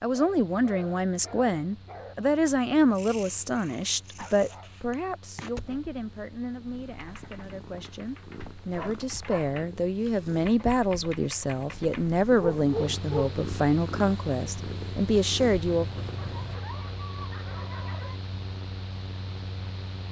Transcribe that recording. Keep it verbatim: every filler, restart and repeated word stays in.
I was only wondering why Miss Gwen, that is, I am a little astonished, but perhaps you'll think it impertinent of me to ask another question. Never despair. Though you have many battles with yourself, yet never relinquish the hope of final conquest, and be assured you will